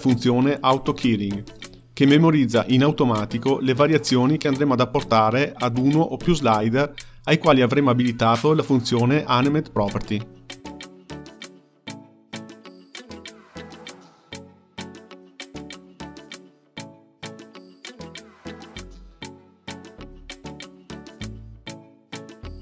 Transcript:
funzione AutoKeyring, che memorizza in automatico le variazioni che andremo ad apportare ad uno o più slider ai quali avremo abilitato la funzione Animate Property.